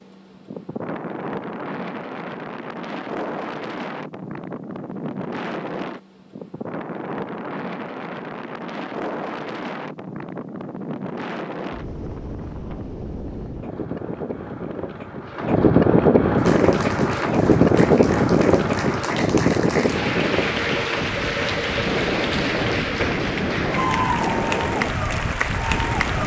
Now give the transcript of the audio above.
(no speech)